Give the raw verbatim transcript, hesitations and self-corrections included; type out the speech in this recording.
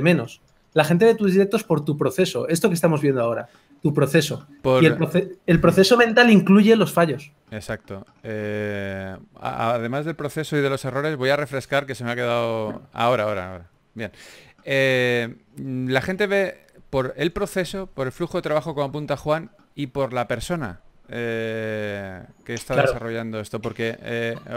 menos. La gente ve tus directos por tu proceso. Esto que estamos viendo ahora. Tu proceso. Por... Y el, proce el proceso mental incluye los fallos. Exacto. Eh, además del proceso y de los errores, voy a refrescar que se me ha quedado... Ahora, ahora, ahora. Bien. Eh, la gente ve por el proceso, por el flujo de trabajo, como apunta Juan, y por la persona eh, que está claro. desarrollando esto. Porque... Eh,